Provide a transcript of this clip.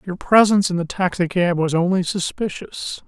Your presence in the taxicab was only suspicious.